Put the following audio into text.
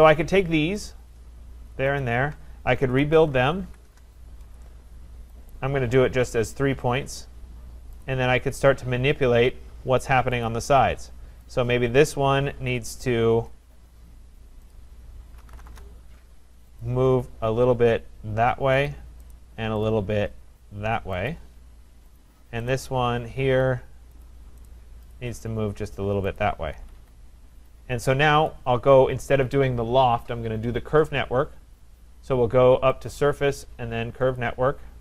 So I could take these, there and there. I could rebuild them. I'm going to do it just as 3 points. And then I could start to manipulate what's happening on the sides. So maybe this one needs to move a little bit that way and a little bit that way. And this one here needs to move just a little bit that way. And so now I'll go, instead of doing the loft, I'm going to do the curve network. So we'll go up to surface and then curve network.